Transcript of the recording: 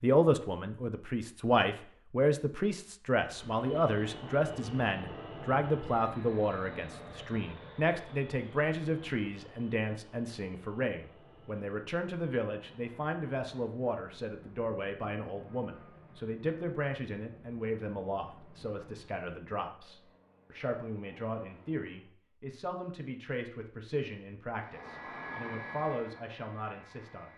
The oldest woman, or the priest's wife, wears the priest's dress, while the others, dressed as men, drag the plow through the water against the stream. Next, they take branches of trees and dance and sing for rain. When they return to the village, they find a vessel of water set at the doorway by an old woman. So they dip their branches in it and wave them aloft, so as to scatter the drops. Sharply we may draw it in theory, is seldom to be traced with precision in practice, and what follows I shall not insist on.